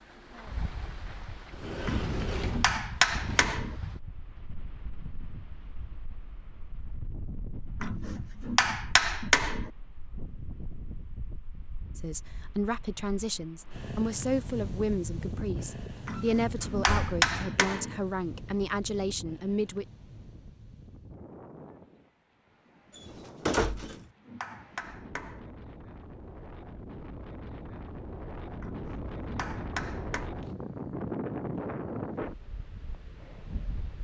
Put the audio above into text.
And rapid transitions, and were so full of whims and caprice, the inevitable outgrowth of her blood, her rank, and the adulation amid which